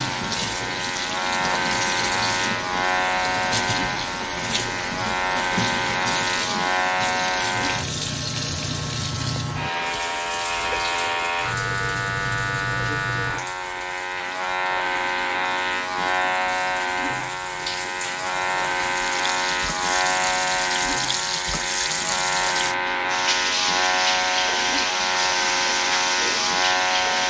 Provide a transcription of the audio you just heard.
(no speech)